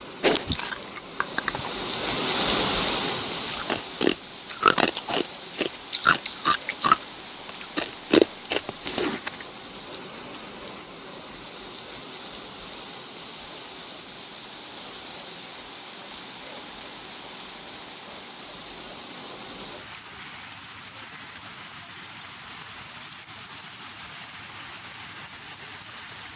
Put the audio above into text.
(no speech)